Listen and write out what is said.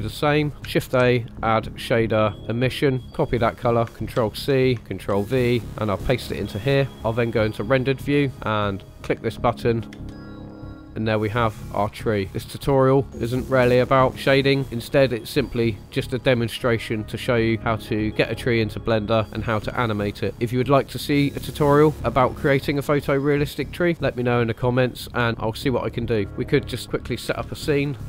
The same, Shift A, add shader emission, copy that color, Control C, Control V, and I'll paste it into here. I'll then go into rendered view and click this button, and there we have our tree. This tutorial isn't really about shading, instead it's simply just a demonstration to show you how to get a tree into Blender and how to animate it. If you would like to see a tutorial about creating a photorealistic tree, let me know in the comments and I'll see what I can do. We could just quickly set up a scene